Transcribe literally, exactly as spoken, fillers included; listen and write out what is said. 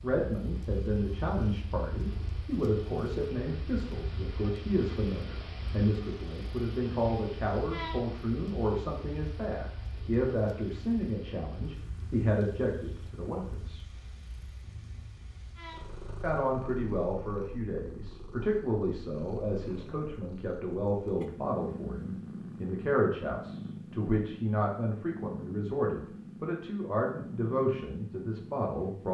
Redmond had been the challenged party, he would of course have named pistols, with which he is familiar, and Mister Blake would have been called a coward, poltroon, or something as bad, if after sending a challenge, he had objected to the weapons. Got on pretty well for a few days, particularly so as his coachman kept a well-filled bottle for him in the carriage house, to which he not unfrequently resorted, but a too ardent devotion to this bottle brought